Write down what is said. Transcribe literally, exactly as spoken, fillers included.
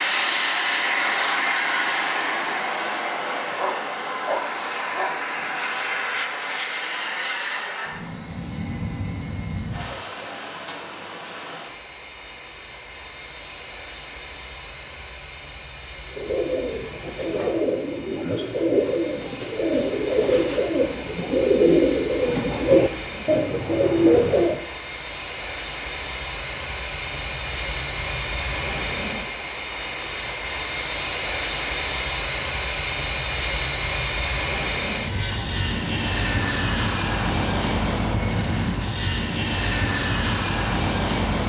Gut.